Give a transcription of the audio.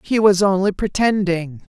He was only pretending.